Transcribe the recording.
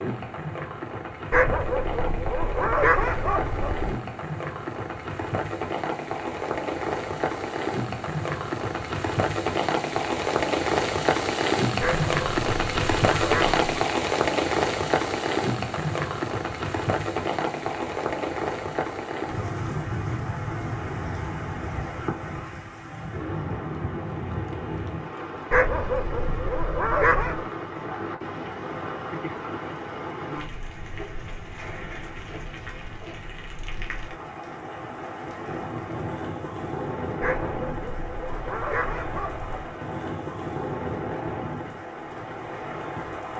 (no speech)